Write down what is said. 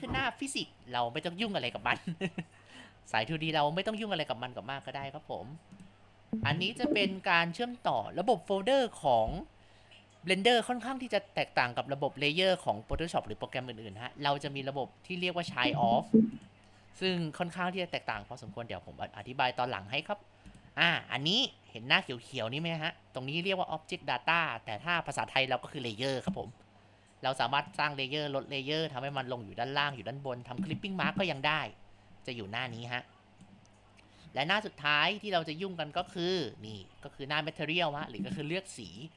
คือหน้าฟิสิกส์เราไม่ต้องยุ่งอะไรกับมัน สาย 2D เราไม่ต้องยุ่งอะไรกับมันมากก็ได้ครับผมอันนี้จะเป็นการเชื่อมต่อระบบโฟลเดอร์ของ Blender ค่อนข้างที่จะแตกต่างกับระบบเลเยอร์ของ Photoshop หรือโปรแกรมอื่นๆฮะเราจะมีระบบที่เรียกว่า Child Off ซึ่งค่อนข้างที่จะแตกต่างพอสมควรเดี๋ยวผมอธิบายตอนหลังให้ครับอันนี้เห็นหน้าเขียวๆนี่ไหมฮะตรงนี้เรียกว่า Object Data แต่ถ้าภาษาไทยเราก็คือเลเยอร์ครับผมเราสามารถสร้างเลเยอร์ลดเลเยอร์ทำให้มันลงอยู่ด้านล่างอยู่ด้านบนทำ Clipping Mark ก็ยังได้จะอยู่หน้านี้ฮะและหน้าสุดท้ายที่เราจะยุ่งกันก็คือนี่ก็คือหน้า Material ฮะหรือก็คือเลือกสี